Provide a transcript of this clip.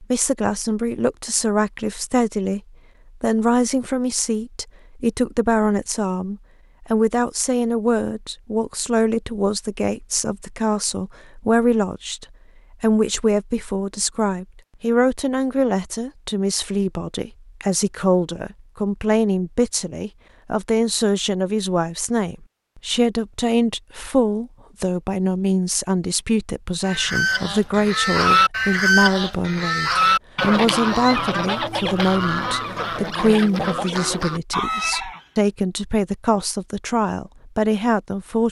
Mr. Glastonbury looked at Sir Ratcliffe steadily, then rising from his seat, he took the baronet's arm, and without saying a word walked slowly towards the gates of the castle where he lodged, and which we have before described. He wrote an angry letter to Miss Fleabody, as he called her, complaining bitterly of the insertion of his wife's name. She had obtained full, though by no means undisputed, possession of the Great Hall in the Marylebone Road, and was undoubtedly, for the moment, the Queen of the Disabilities, taken to pay the cost of the trial, but he had, unfortunately,